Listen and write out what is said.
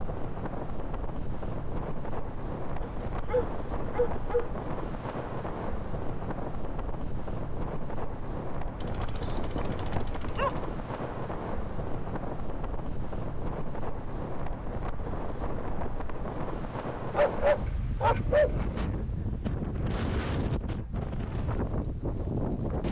(no speech)